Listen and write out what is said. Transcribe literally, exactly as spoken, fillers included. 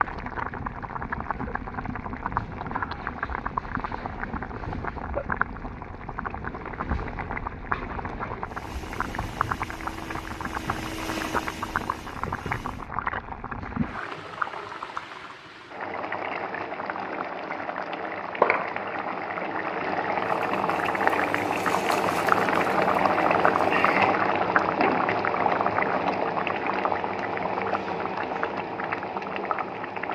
(no speech)